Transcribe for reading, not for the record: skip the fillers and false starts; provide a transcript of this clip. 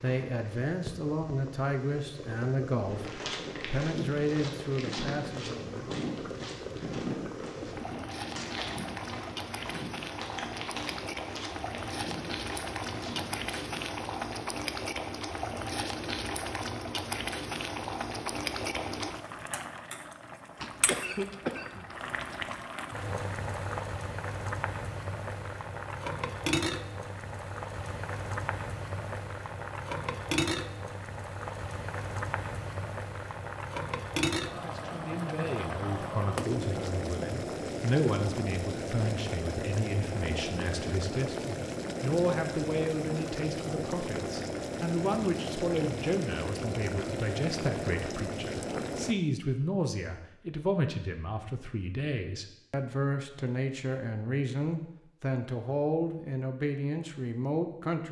They advanced along the Tigris and the Gulf, penetrated through the passes. No one has been able to furnish me with any information as to his destiny, nor have the whales any taste for the prophets, and the one which swallowed Jonah was not able to digest that great preacher. Seized with nausea, it vomited him after 3 days. Adverse to nature and reason, than to hold in obedience remote countries.